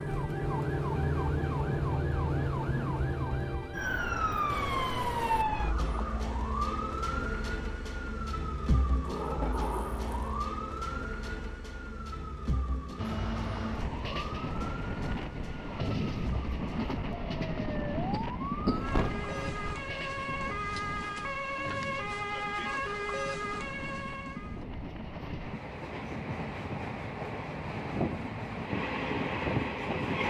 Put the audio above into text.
(no speech)